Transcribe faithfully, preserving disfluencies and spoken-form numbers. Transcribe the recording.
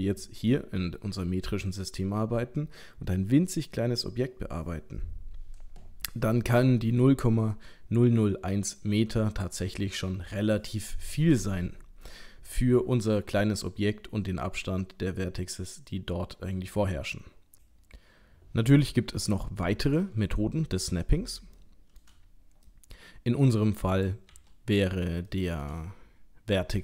jetzt hier in unserem metrischen System arbeiten und ein winzig kleines Objekt bearbeiten, dann kann die null Komma null null eins Meter tatsächlich schon relativ viel sein für unser kleines Objekt und den Abstand der Vertexes, die dort eigentlich vorherrschen. Natürlich gibt es noch weitere Methoden des Snappings. In unserem Fall wäre der Vertex